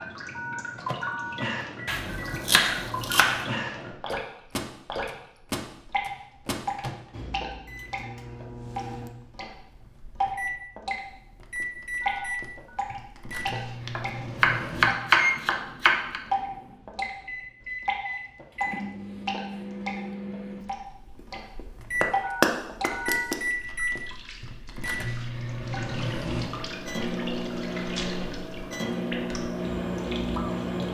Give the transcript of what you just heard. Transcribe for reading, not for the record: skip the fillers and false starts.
(no speech)